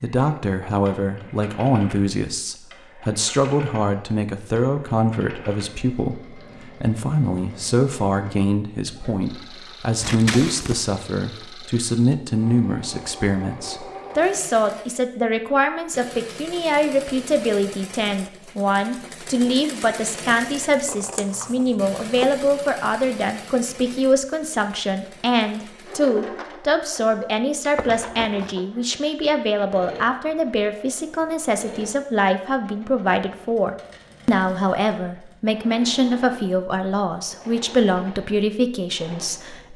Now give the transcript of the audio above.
The doctor, however, like all enthusiasts, had struggled hard to make a thorough convert of his pupil, and finally so far gained his point as to induce the sufferer to submit to numerous experiments. The result is that the requirements of pecuniary reputability tend, 1. To live but a scanty subsistence minimum available for other than conspicuous consumption, and 2. To absorb any surplus energy which may be available after the bare physical necessities of life have been provided for. Now, however, make mention of a few of our laws which belong to purifications,